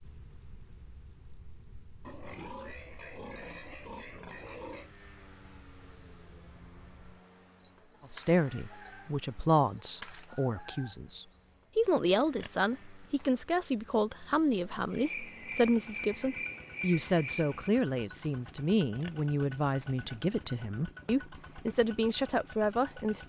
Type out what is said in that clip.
Posterity, which applauds or accuses. He's not the eldest son. He can scarcely be called Hamley of Hamley, said Mrs. Gibson. You said so clearly, it seems to me, when you advised me to give it to him. You, instead of being shut up forever in this